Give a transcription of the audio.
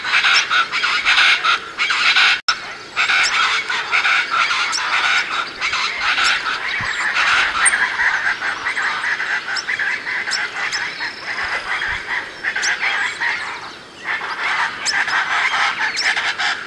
(no speech)